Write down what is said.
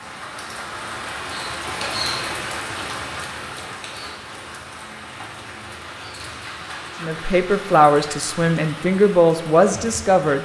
The paper flowers to swim in finger bowls was discovered